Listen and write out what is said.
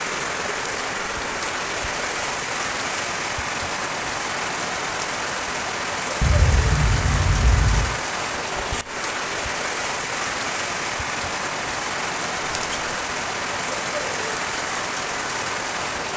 (no speech)